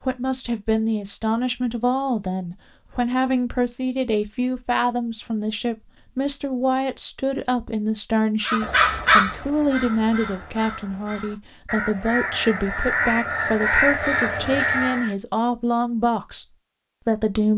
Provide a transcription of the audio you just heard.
What must have been the astonishment of all, then, when, having proceeded a few fathoms from the ship, Mr. Wyatt stood up in the stern sheets, and coolly demanded of Captain Hardy that the boat should be put back for the purpose of taking in his oblong box; that the doomed